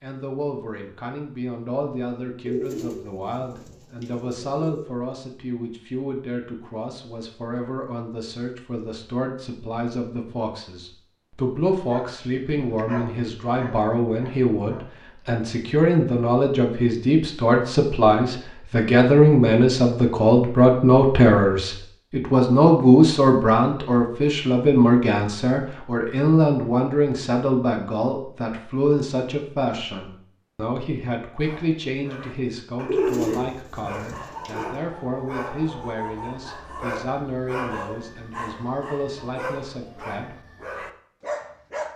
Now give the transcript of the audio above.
and the wolverine, cunning beyond all the other kindreds of the wild, and of a sullen ferocity which few would dare to cross, was forever on the search for the stored supplies of the foxes. To Blue Fox, sleeping warm in his dry burrow when he would, and secure in the knowledge of his deep stored supplies, the gathering menace of the cold brought no terrors. It was no goose or brant or fish-loving merganser or inland-wandering saddleback gull that flew in such a fashion. Now he had quickly changed his coat to a like color, and therefore with his wariness, his unerring nose, and his marvelous lightness of tread,